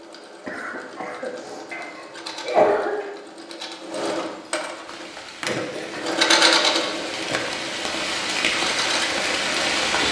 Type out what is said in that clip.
(no speech)